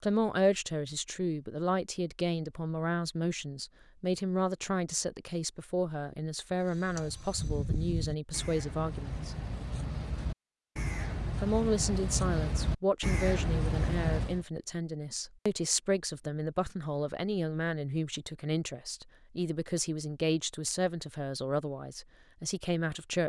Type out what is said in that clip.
Clement urged her, it is true, but the light he had gained upon Morin's motions made him rather try to set the case before her in as fair a manner as possible than use any persuasive arguments. Clement listened in silence, watching Virginie with an air of infinite tenderness. She noticed sprigs of them in the buttonhole of any young man in whom she took an interest, either because he was engaged to a servant of hers or otherwise, as he came out of church